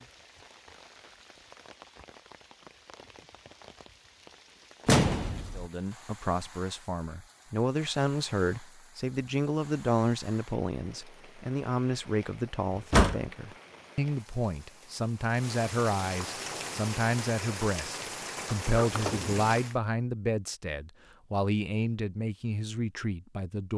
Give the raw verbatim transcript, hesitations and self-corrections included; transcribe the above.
Tilden, a prosperous farmer. No other sound was heard, save the jingle of the dollars and Napoleons, and the ominous rake of the tall, thin banker. The point, sometimes at her eyes, sometimes at her breast, compelled her to glide behind the bedstead, while he aimed at making his retreat by the door.